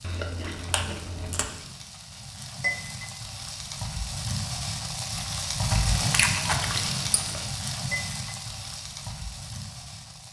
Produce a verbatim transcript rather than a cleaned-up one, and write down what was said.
(no speech)